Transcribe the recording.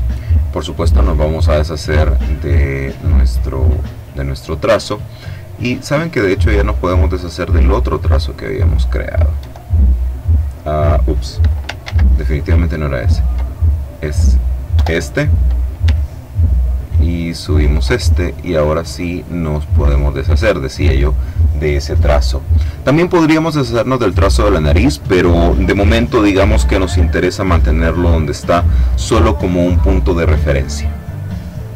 Por supuesto nos vamos a deshacer de nuestro trazo, y saben que de hecho ya nos podemos deshacer del otro trazo que habíamos creado. Ups, definitivamente no era ese, es este, y subimos este, y ahora sí nos podemos deshacer, decía yo, de ese trazo. También podríamos deshacernos del trazo de la nariz, pero de momento digamos que nos interesa mantenerlo donde está, solo como un punto de referencia.